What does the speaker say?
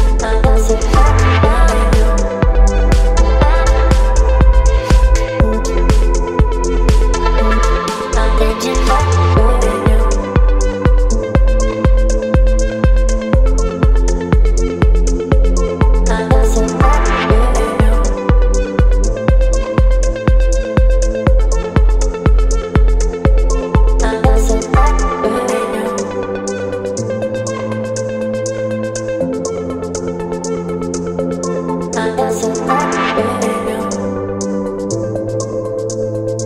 (no speech)